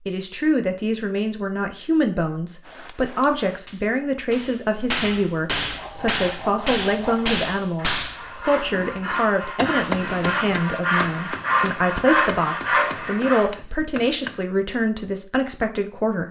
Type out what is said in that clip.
It is true that these remains were not human bones, but objects bearing the traces of his handiwork, such as fossil leg bones of animals, sculptured and carved evidently by the hand of man. When I placed the box, the needle pertinaciously returned to this unexpected quarter.